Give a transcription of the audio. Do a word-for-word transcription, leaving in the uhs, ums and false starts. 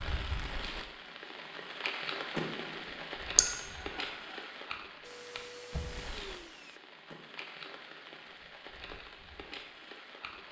(no speech)